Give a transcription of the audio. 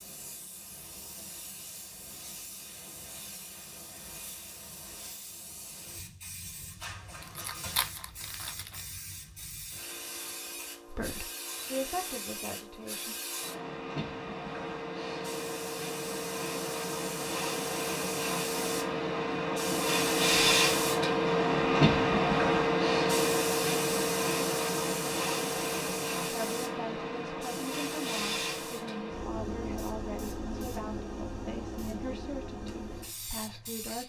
Bird. The effect of this agitation. Through dark